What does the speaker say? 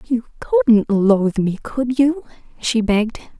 You couldn't loathe me, could you? She begged.